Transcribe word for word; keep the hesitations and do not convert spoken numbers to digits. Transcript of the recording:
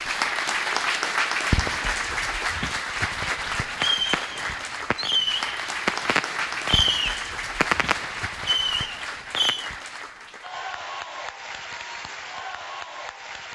(no speech)